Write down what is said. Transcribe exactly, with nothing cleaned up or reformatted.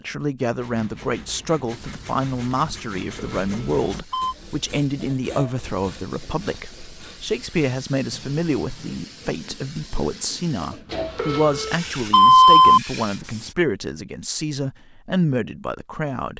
naturally gather round the great struggle for the final mastery of the Roman world, which ended in the overthrow of the Republic. Shakespeare has made us familiar with the fate of the poet Cinna, who was actually mistaken for one of the conspirators against Caesar and murdered by the crowd.